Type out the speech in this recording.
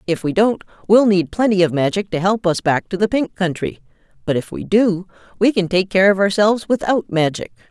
If we don't, we'll need plenty of magic to help us back to the Pink Country. But if we do, we can take care of ourselves without magic.